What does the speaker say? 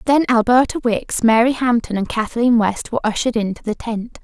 Then Alberta Wicks, Mary Hampton and Kathleen West were ushered into the tent.